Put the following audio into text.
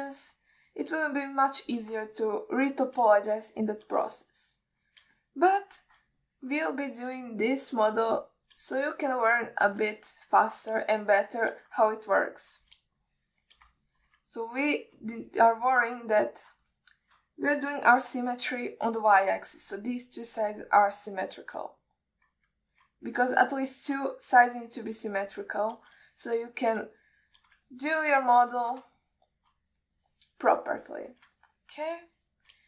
it will be much easier to retopologize in that process. But we'll be doing this model so you can learn a bit faster and better how it works. So we are worrying that we are doing our symmetry on the y-axis, so these two sides are symmetrical. Because at least two sides need to be symmetrical, so you can do your model properly. Okay?